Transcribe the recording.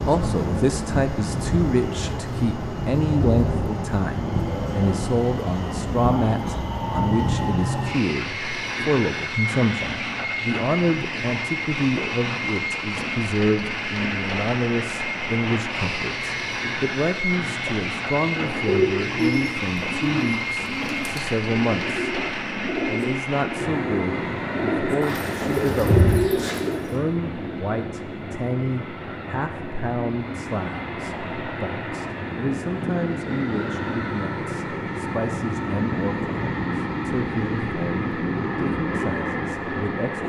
Also, this type is too rich to keep any length of time and is sold on a straw mat on which it is cured for local consumption. The honored antiquity of it is preserved in the anomalous English couplets. It ripens to a stronger flavor in from 2 weeks to several months, and is not so good before sugar development. Firm, white, tangy, half-pound slabs, boxed. It is sometimes enriched with nuts, spices, and or flowers. Circular form, different sizes, with extra